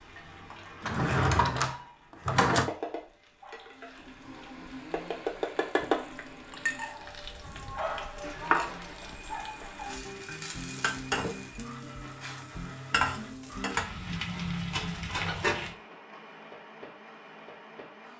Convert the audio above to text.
(no speech)